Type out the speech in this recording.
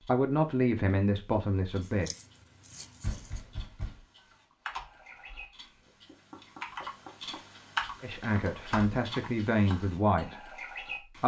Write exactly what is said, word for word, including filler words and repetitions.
I would not leave him in this bottomless abyss. Fish agate, fantastically veined with white.